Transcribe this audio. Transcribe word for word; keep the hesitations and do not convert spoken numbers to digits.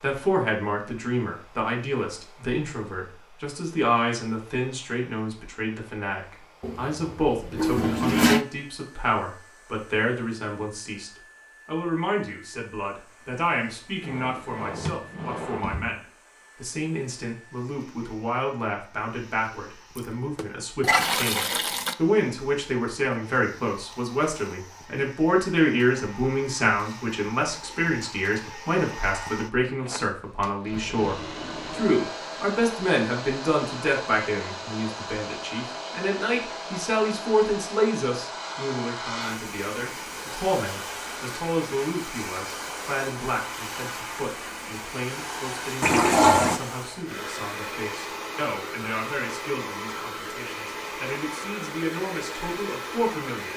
That forehead marked the dreamer, the idealist, the introvert, just as the eyes and the thin, straight nose betrayed the fanatic. Eyes of both betokened untold deeps of power, but there the resemblance ceased. "I will remind you," said Blood, "that I am speaking not for myself, but for my men." The same instant, Leloup with a wild laugh bounded backward, with a movement as swift as pain. The wind, to which they were sailing very close, was westerly, and it bore to their ears a booming sound which in less experienced ears might have passed for the breaking of surf upon a lee shore. "True, our best men have been done to death by him," mused the bandit chief, "and at night he sallies forth and slays us," gloomily commented the other. A tall man, as tall as Leloup he was, clad in black from head to foot, in plain, close-fitting clothes, somehow suited a somber face. "No, and they are very skilled in these competitions, and it exceeds the enormous total of four per million.